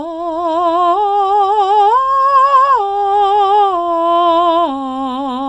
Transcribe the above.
(no speech)